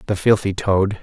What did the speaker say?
The filthy toad.